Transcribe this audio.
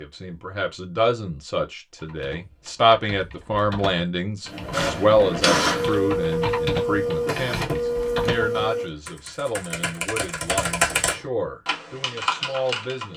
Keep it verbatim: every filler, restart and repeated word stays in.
I've seen perhaps a dozen such today, stopping at the farm landings as well as at the crude and infrequent campings, mere notches of settlement in the wooded lines of shore, doing a small business